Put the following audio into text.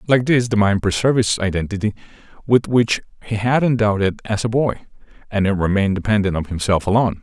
Like this, the mind preserved its identity, with which he had endowed it as a boy, and it remained dependent on himself alone.